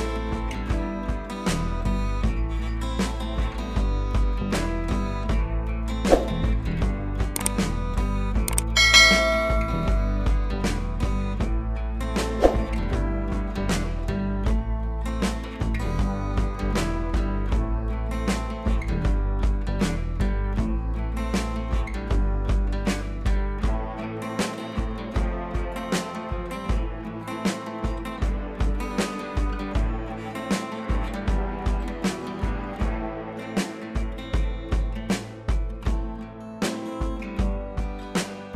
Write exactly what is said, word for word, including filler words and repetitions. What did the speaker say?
(no speech)